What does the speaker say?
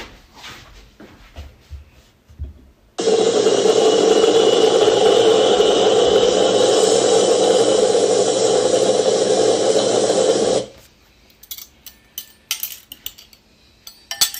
(no speech)